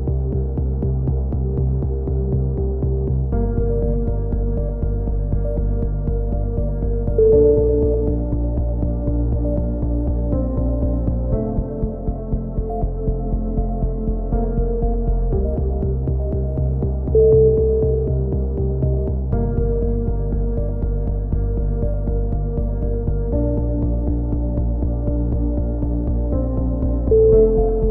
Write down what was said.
(no speech)